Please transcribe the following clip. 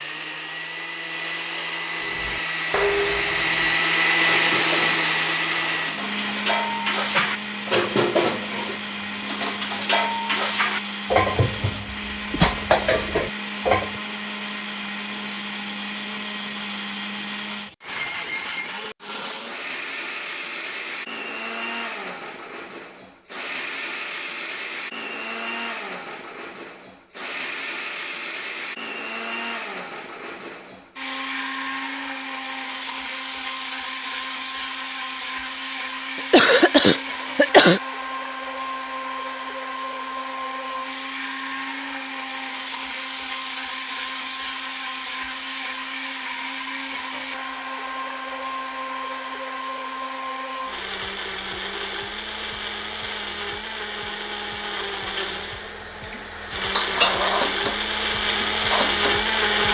(no speech)